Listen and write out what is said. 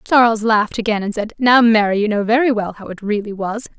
Charles laughed again and said, "Now, Mary, you know very well how it really was.